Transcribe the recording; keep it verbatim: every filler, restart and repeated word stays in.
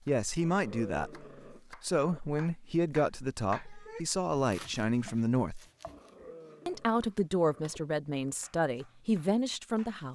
Yes, he might do that. So, when he had got to the top, he saw a light shining from the north. He went out of the door of Mister Redmane's study. He vanished from the house.